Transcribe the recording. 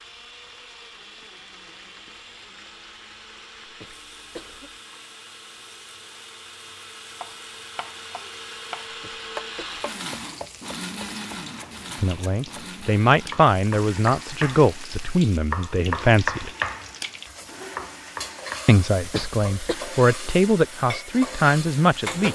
And at length, they might find there was not such a gulf between them as they had fancied. "Things," I exclaimed, "for a table that costs 3 times as much at least."